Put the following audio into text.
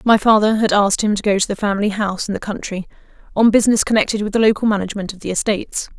My father had asked him to go to the family house in the country, on business connected with the local management of the estates.